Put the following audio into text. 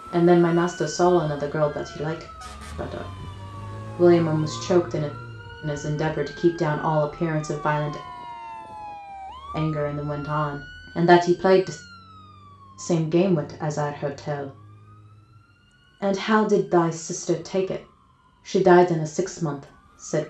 And then my master saw another girl that he liked better. William almost choked in his endeavor to keep down all appearance of violent anger, and then went on, and that he played the same game with as at hotel. And how did thy sister take it? She died in a 6 month, said